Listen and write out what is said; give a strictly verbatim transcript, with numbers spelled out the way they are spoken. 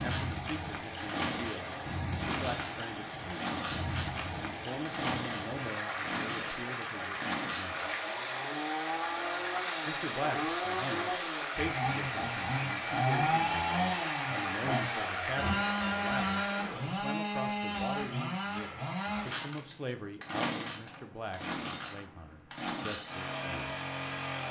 After the secret became revealed, Kulak turned extremely violent. The famous movie No More made it clear the position of men. Mister Black, by Henry, faced the attackers only two days before, on the morning before the capture of Aladdin, swam across the water-weed river. The system of slavery outwit Mister Black, the slave hunter, just this year.